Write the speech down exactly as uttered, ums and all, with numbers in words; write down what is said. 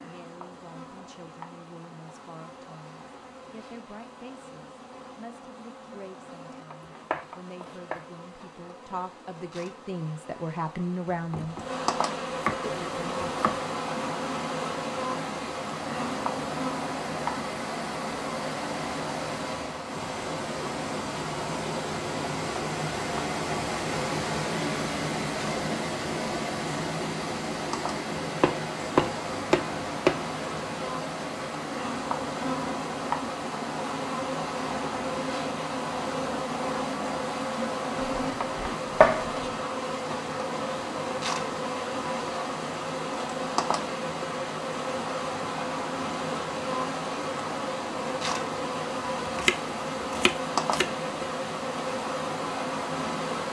Merry, romping children they were in those far-off times, yet their bright faces must have looked grave sometimes when they heard the grown people talk of the great things that were happening around them.